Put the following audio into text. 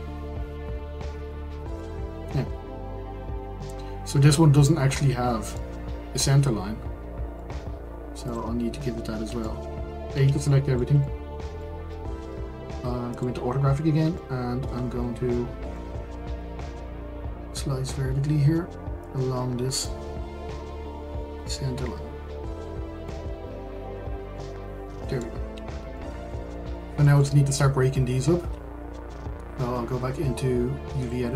Yeah. So this one doesn't actually have a center line, so I'll need to give it that as well. A to select everything. Go into orthographic again, and I'm going to slice vertically here along this center line. There we go. And now I just need to start breaking these up. So I'll go back into UV editor.